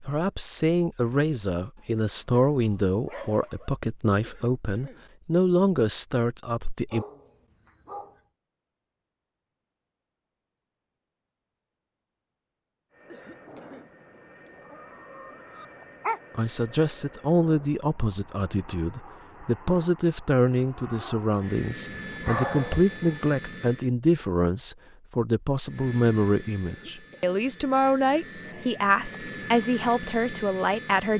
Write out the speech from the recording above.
Perhaps seeing a razor in a store window or a pocket knife open no longer stirred up the I suggested only the opposite attitude, the positive turning to the surroundings and the complete neglect and indifference for the possible memory image. "At least tomorrow night?" he asked as he helped her to alight at her